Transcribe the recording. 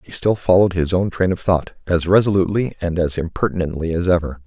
he still followed his own train of thought, as resolutely and as impertinently as ever.